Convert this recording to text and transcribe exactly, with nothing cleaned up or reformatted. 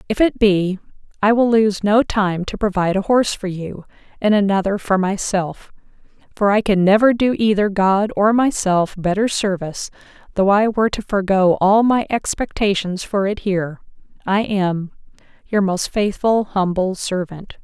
If it be, I will lose no time to provide a horse for you, and another for myself. For I can never do either God or myself better service, though I were to forego all my expectations for it here. I am your most faithful, humble servant.